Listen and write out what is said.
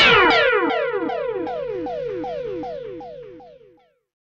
(no speech)